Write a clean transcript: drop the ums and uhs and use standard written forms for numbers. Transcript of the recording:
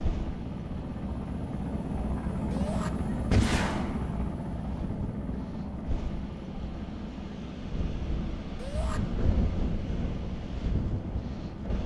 (no speech)